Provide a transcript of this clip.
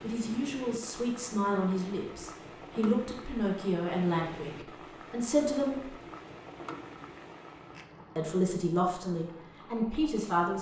With his usual sweet smile on his lips, he looked at Pinocchio and Lamp-Wick, and said to them, said Felicity loftily, and Peter's father was